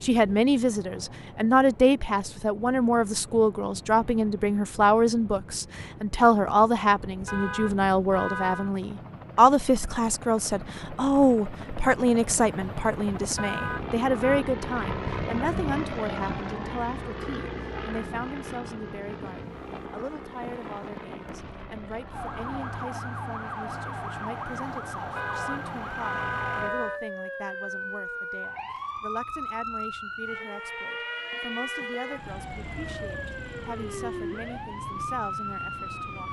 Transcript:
She had many visitors, and not a day passed without one or more of the schoolgirls dropping in to bring her flowers and books, and tell her all the happenings in the juvenile world of Avonlea. All the 5th class girls said, "Oh," partly in excitement, partly in dismay. They had a very good time, and nothing untoward happened until after tea, when they found themselves in the berry garden, a little tired of all their games, and ripe for any enticing form of mischief which might present itself, which seemed to imply that a little thing like that wasn't worth a day. Reluctant admiration greeted her exploit, for most of the other girls could appreciate it, having suffered many things themselves in their efforts to walk